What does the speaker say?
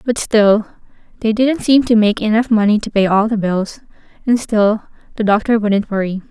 But still, they didn't seem to make enough money to pay all the bills, and still, the doctor wouldn't worry.